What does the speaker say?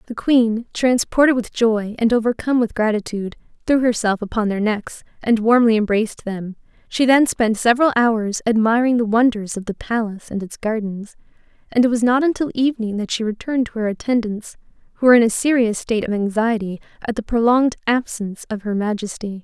The queen, transported with joy and overcome with gratitude, threw herself upon their necks and warmly embraced them. She then spent several hours admiring the wonders of the palace and its gardens, and it was not until evening that she returned to her attendants, who were in a serious state of anxiety at the prolonged absence of Her Majesty.